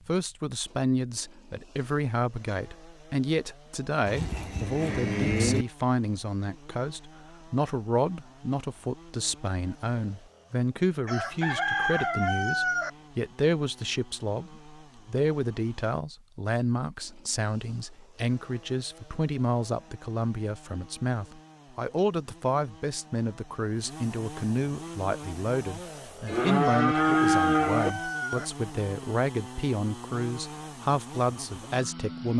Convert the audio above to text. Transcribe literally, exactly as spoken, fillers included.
First were the Spaniards at every harbour gate, and yet today, of all their deep sea findings on that coast, not a rod, not a foot does Spain own. Vancouver refused to credit the news, yet there was the ship's log. There were the details, landmarks, soundings, anchorages for twenty miles up the Columbia from its mouth. I ordered the five best men of the cruise into a canoe lightly loaded, and in a moment it was underway. What's with their ragged peon crews, half-bloods of Aztec women